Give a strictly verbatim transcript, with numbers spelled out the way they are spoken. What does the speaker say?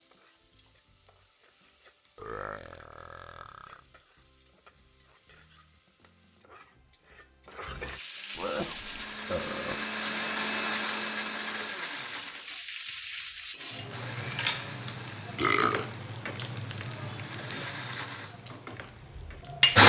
(no speech)